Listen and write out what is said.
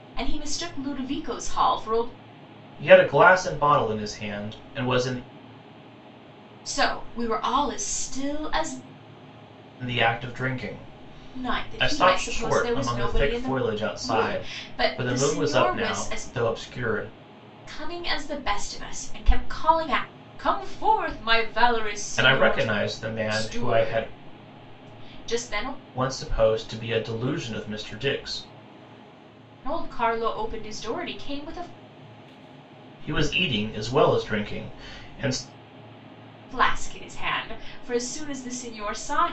and he mistook Ludovico's hall for old... He had a glass and bottle in his hand, and was in... So, we were all as still as... in the act of drinking. I stopped short among the thick foliage outside, for the moon was up now, though obscured. Cunning as the best of us, and kept calling out, "Come forth, my valorous Signor!" And I recognized the man who I had just then once supposed to be a delusion of Mr. Dick's. Old Carlo opened his door, and he came with a... He was eating as well as drinking, and... flask in his hand, for as soon as the Signor saw